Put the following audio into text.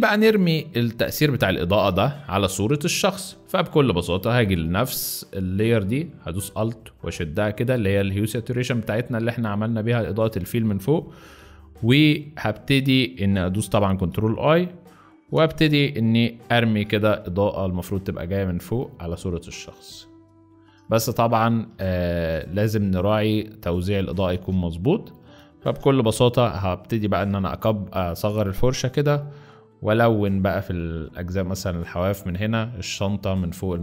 بقى نرمي التأثير بتاع الإضاءة ده على صورة الشخص. فبكل بساطة هاجي لنفس اللاير دي، هدوس الت واشدها كده اللي هي الهيو ساتوريشن بتاعتنا اللي احنا عملنا بيها إضاءة الفيل من فوق، وهبتدي ان ادوس طبعا كنترول اي وابتدي اني ارمي كده إضاءة المفروض تبقى جاية من فوق على صورة الشخص. بس طبعا لازم نراعي توزيع الإضاءة يكون مظبوط. فبكل بساطة هبتدي بقى ان انا اصغر الفرشة كده والون بقى في الاجزاء، مثلا الحواف من هنا، الشنطة من فوق